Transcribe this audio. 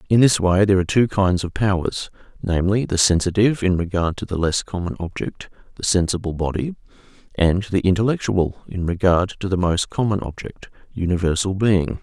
In this way, there are two kinds of powers, namely the sensitive in regard to the less common object, the sensible body, and the intellectual in regard to the most common object, universal being.